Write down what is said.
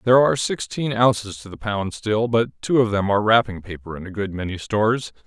There are 16 ounces to the pound still, but 2 of them are wrapping paper in a good many stores.